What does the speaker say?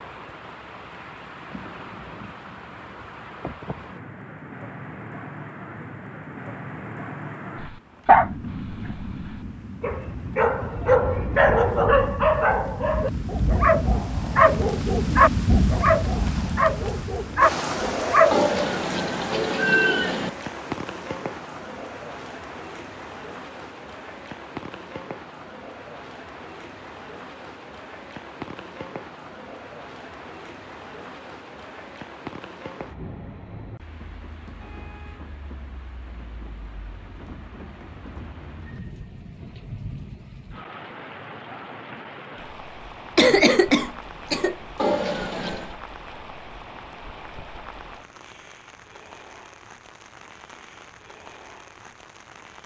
(no speech)